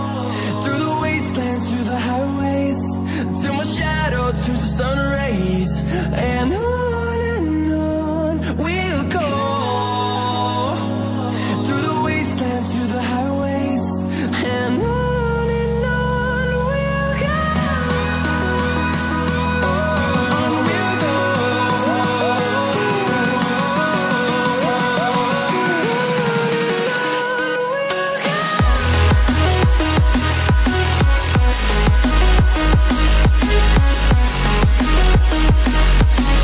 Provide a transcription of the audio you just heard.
Through the wastelands, through the highways, till my shadow turns to sun rays. And on we'll go. Through the wastelands, through the highways, and on we'll go. On we'll go.